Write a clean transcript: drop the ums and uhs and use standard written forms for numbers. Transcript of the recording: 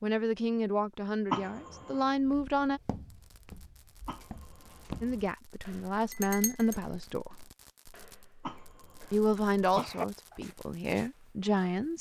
Whenever the king had walked 100 yards, the line moved on in the gap between the last man and the palace door. You will find all sorts of people here, giants,